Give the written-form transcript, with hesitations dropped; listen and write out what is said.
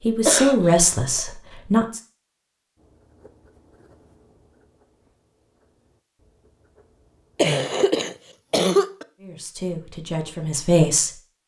He was so restless, not... fierce, too, to judge from his face.